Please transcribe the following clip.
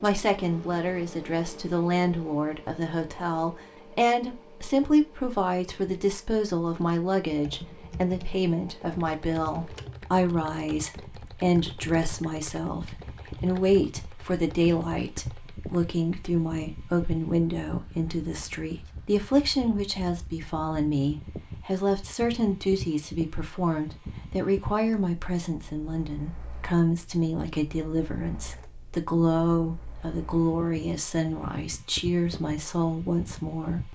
My second letter is addressed to the landlord of the hotel, and simply provides for the disposal of my luggage and the payment of my bill. I rise and dress myself and wait for the daylight, looking through my open window into the street. The affliction which has befallen me has left certain duties to be performed that require my presence in London. Comes to me like a deliverance. The glow of the glorious sunrise cheers my soul once more.